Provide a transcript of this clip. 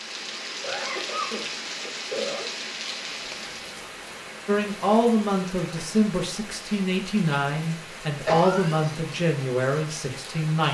During all the month of December 1689 and all the month of January 1690.